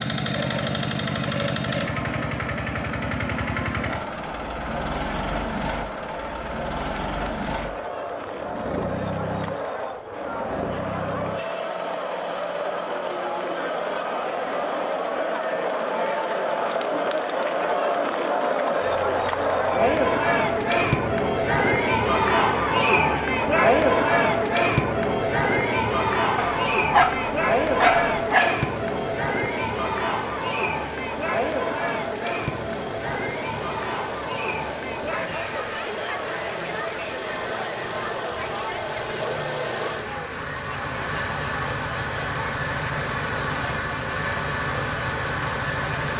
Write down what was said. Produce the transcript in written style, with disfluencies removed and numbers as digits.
(no speech)